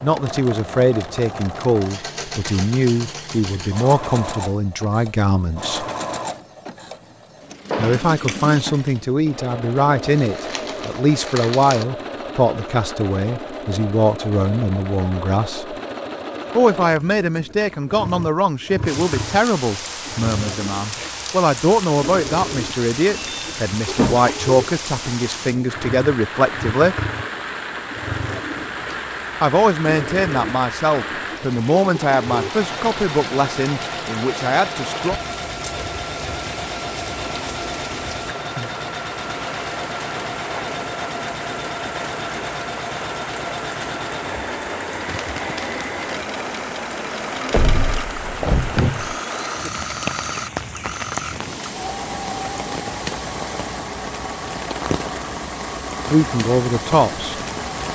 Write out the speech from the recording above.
Not that he was afraid of taking cold, but he knew he would be more comfortable in dry garments. Now if I could find something to eat I'd be right in it, at least for a while, thought the castaway as he walked around on the warm grass. "Oh, if I have made a mistake and gotten on the wrong ship it will be terrible," murmured the man. "Well, I don't know about that, Mr. Idiot," said Mr. Whitechoker, tapping his fingers together reflectively. "I've always maintained that myself, from the moment I had my first copybook lesson in which I had to scroll." We can go over the tops.